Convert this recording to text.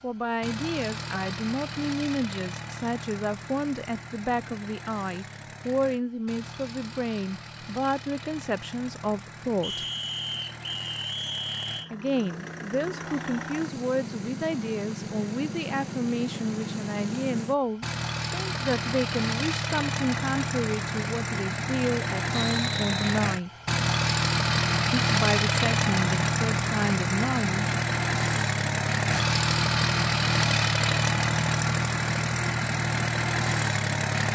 For by ideas I do not mean images such as are formed at the back of the eye, or in the midst of the brain, but the conceptions of thought. Again, those who confuse words with ideas, or with the affirmation which an idea involves, think that they can wish something contrary to what they feel at home or deny. If by the second and third kind of knowledge